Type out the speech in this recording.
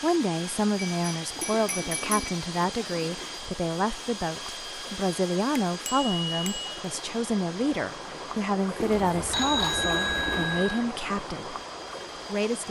One day, some of the mariners quarreled with their captain to that degree that they left the boat. Brasiliano, following them, was chosen their leader, who, having fitted out a small vessel, they made him captain. Greatest